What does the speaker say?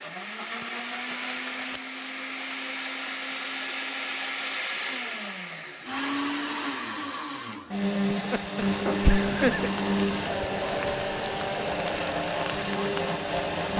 (no speech)